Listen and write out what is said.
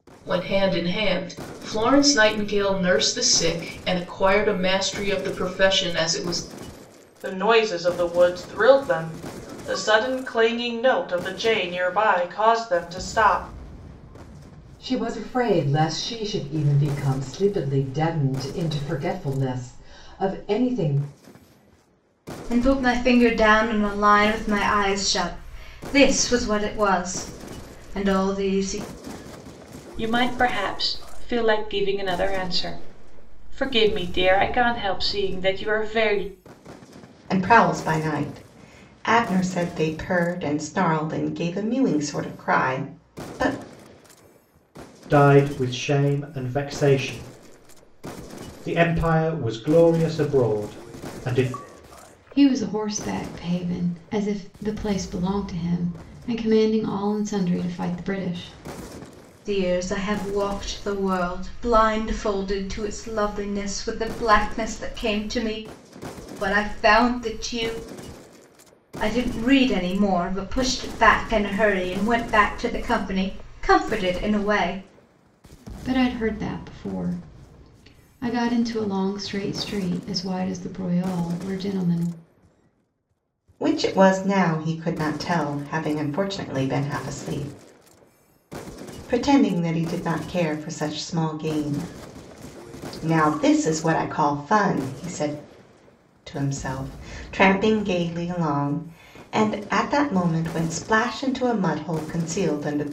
Went hand in hand. Florence Nightingale nursed the sick and acquired a mastery of the profession as it was. The noises of the woods thrilled them. The sudden clanging note of the jay nearby caused them to stop. She was afraid lest she should even become sleepily deadened into forgetfulness of anything. And put my finger down on a line with my eyes shut. This was what it was. And all these... You might perhaps feel like giving another answer. Forgive me, dear, I can't help seeing that you are very... And prowls by night. Abner said they purred and snarled and gave a mewing sort of cry, but... died with shame and vexation. The empire was glorious abroad, and if... He was a horseback pagan, as if the place belonged to him, and commanding all and sundry to fight the British. The years I have walked the world, blindfolded to its loveliness with the blackness that came to me. But I found that you... I didn't read any more, but pushed it back in a hurry and went back to the company, comforted in a way. But I'd heard that before. I got into a long straight street as wide as the Broyal, where gentlemen... Which it was now he could not tell, having unfortunately been half asleep. Pretending that he did not care for such small gain. Now this is what I call fun, he said to himself, tramping gaily along, and at that moment went splash into a mud hole concealed under